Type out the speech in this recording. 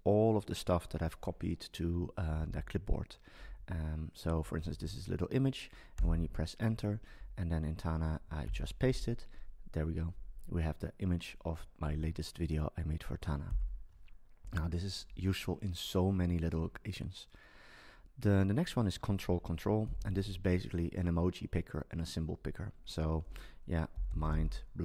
all of the stuff that I've copied to that clipboard. So for instance, this is a little image, and when you press enter and then in Tana I just paste it, there we go. We have the image of my latest video I made for Tana. Now this is useful in so many little occasions. The next one is control, and this is basically an emoji picker and a symbol picker. So yeah, mind